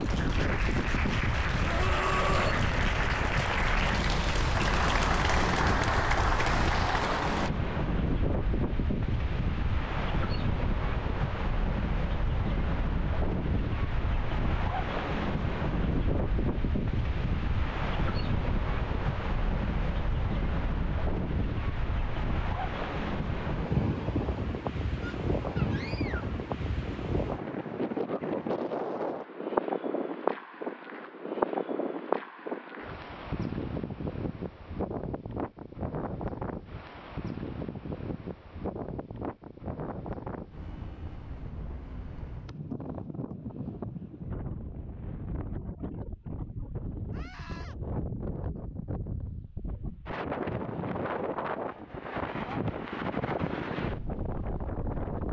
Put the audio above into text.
(no speech)